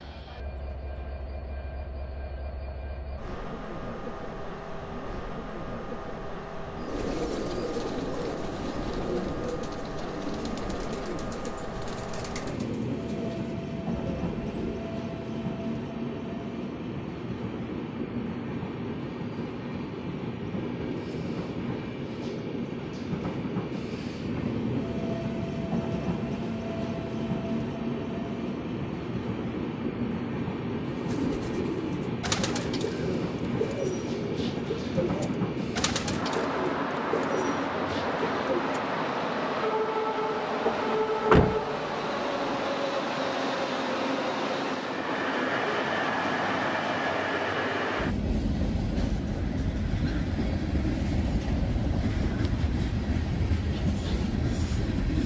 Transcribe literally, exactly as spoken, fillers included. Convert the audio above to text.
(no speech)